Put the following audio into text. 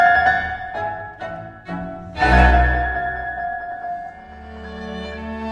(no speech)